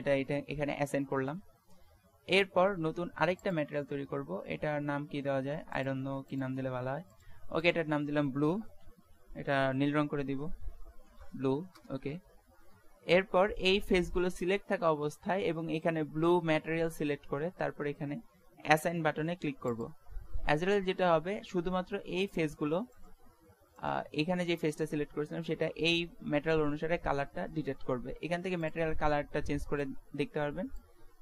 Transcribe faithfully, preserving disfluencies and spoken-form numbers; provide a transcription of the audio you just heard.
এটা এটা এখানে অ্যাসাইন করলাম। এরপর নতুন আরেকটা ম্যাটেরিয়াল তৈরি করব। এটার নাম কি দেওয়া যায়, আই ডোন্ট নো কি নাম দিলে ভালো হয়। ওকে, এটার নাম দিলাম ব্লু, এটা নীল রং করে দিব, ব্লু। ওকে, এরপর এই ফেসগুলো সিলেক্ট থাকা অবস্থায় এবং এখানে ব্লু ম্যাটেরিয়াল সিলেক্ট করে তারপর এখানে অ্যাসাইন বাটনে ক্লিক করব। অ্যাজ রেজাল্ট যেটা হবে, শুধুমাত্র এই ফেসগুলো, এখানে যে ফেসটা সিলেক্ট করেছিলাম সেটা এই ম্যাটেরিয়াল অনুসারে কালারটা ডিটেক্ট করবে। এখান থেকে ম্যাটেরিয়াল কালারটা চেঞ্জ করে দেখতে পারবেন।